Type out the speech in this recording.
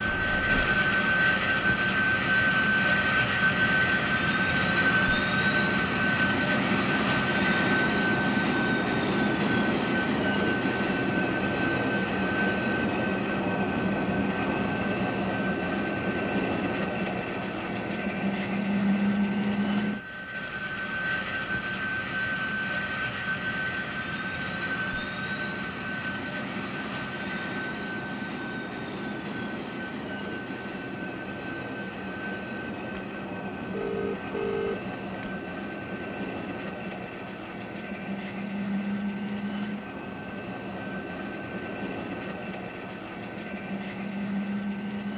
(no speech)